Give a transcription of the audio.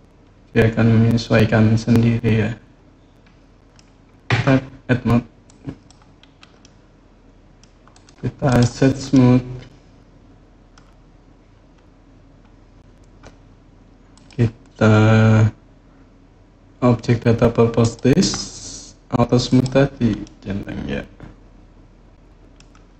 dia akan menyesuaikan sendiri ya. Tap add mode, kita set smooth, kita object data purpose this auto smooth tadi centang ya.